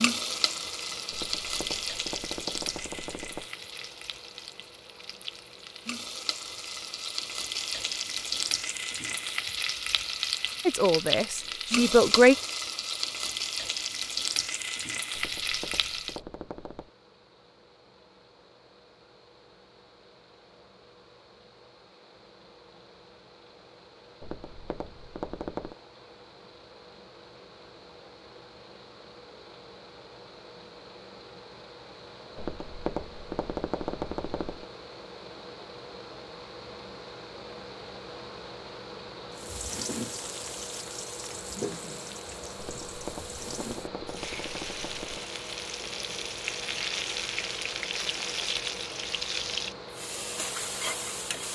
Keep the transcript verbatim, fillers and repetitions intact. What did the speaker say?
It's all this. She built great...